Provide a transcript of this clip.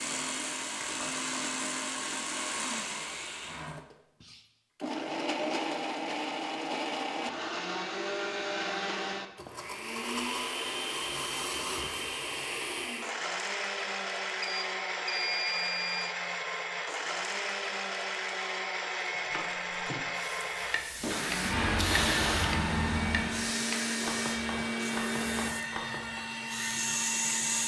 (no speech)